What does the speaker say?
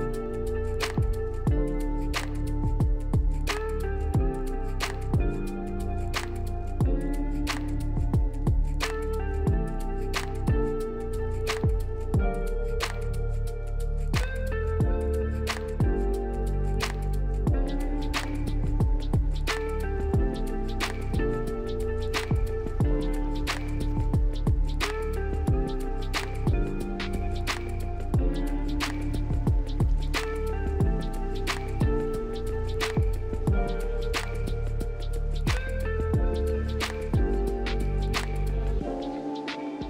(no speech)